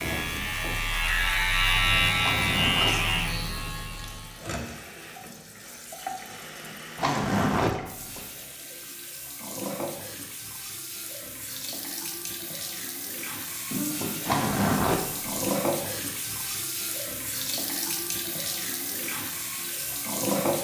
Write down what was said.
(no speech)